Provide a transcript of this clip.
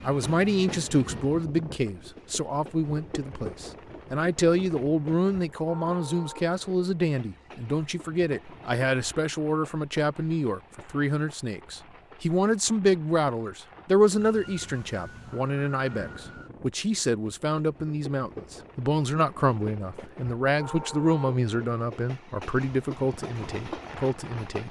I was mighty anxious to explore the big caves, so off we went to the place. And I tell you, the old ruin they call Montezuma's Castle is a dandy, and don't you forget it. I had a special order from a chap in New York for 300 snakes. He wanted some big rattlers. There was another eastern chap, wanted an ibex, which he said was found up in these mountains. The bones are not crumbly enough, and the rags which the real mummies are done up in are pretty difficult to imitate.